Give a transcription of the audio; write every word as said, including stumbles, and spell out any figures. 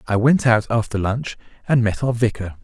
I went out after lunch and met our vicar.